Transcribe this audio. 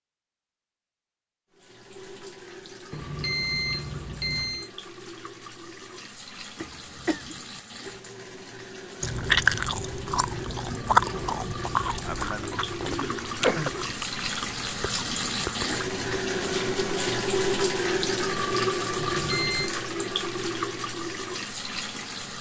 Aman.